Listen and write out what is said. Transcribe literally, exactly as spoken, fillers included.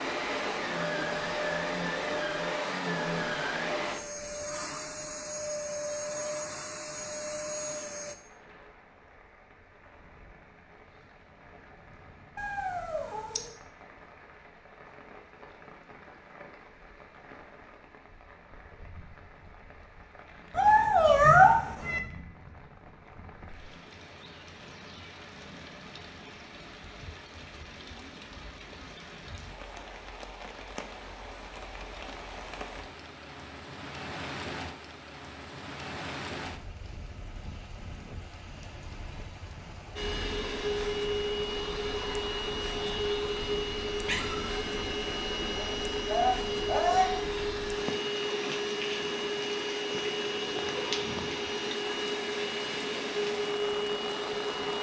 (no speech)